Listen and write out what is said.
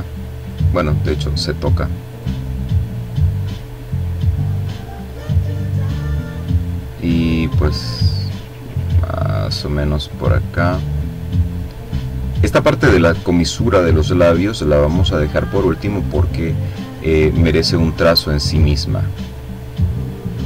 Bueno, de hecho se toca. Y pues más o menos por acá. Esta parte de la comisura de los labios la vamos a dejar por último porque merece un trazo en sí misma.